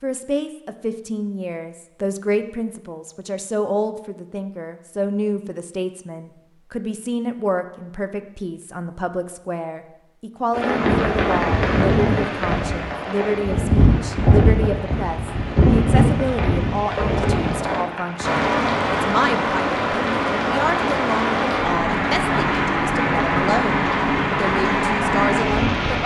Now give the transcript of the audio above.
For a space of 15 years, those great principles, which are so old for the thinker, so new for the statesman, could be seen at work in perfect peace on the public square. Equality before the law, liberty of conscience, liberty of speech, liberty of the press, the accessibility of all aptitudes to all function. It's my private opinion that we are to get along with all. The best thing to do is to let it alone. There may be 2 stars alone, but